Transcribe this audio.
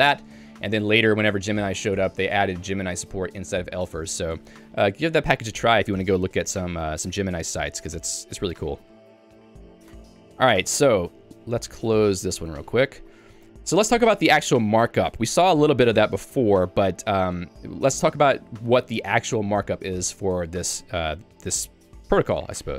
that. And then later, whenever Gemini showed up, they added Gemini support instead of Elfers. So give that package a try if you want to go look at some Gemini sites, because it's really cool. All right, so let's close this one real quick. So let's talk about the actual markup. We saw a little bit of that before, but let's talk about what the actual markup is for this this protocol, I suppose.